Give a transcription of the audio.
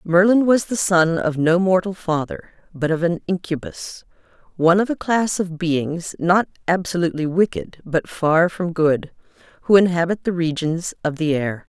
Merlin was the son of no mortal father, but of an incubus, one of a class of beings not absolutely wicked, but far from good, who inhabit the regions of the air.